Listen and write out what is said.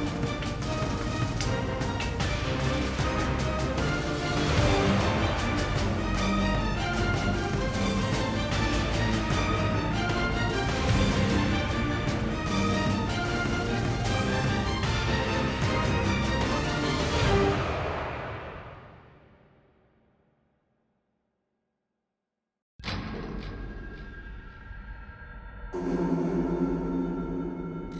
(no speech)